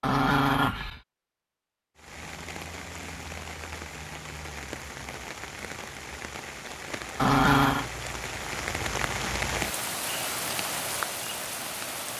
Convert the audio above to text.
(no speech)